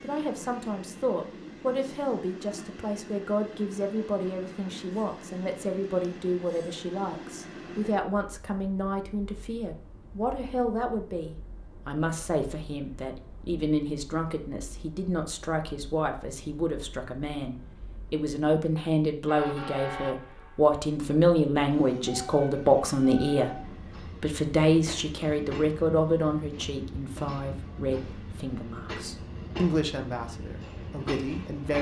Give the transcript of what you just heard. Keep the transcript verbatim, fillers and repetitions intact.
But I have sometimes thought, what if hell be just a place where God gives everybody everything she wants and lets everybody do whatever she likes, without once coming nigh to interfere? What a hell that would be. I must say for him that, even in his drunkenness, he did not strike his wife as he would have struck a man. It was an open-handed blow he gave her, what in familiar language is called a box on the ear. But for days she carried the record of it on her cheek in five red finger marks. English ambassador, a witty and very